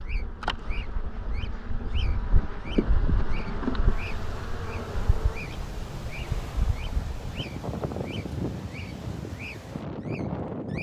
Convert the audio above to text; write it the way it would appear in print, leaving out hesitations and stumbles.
(no speech)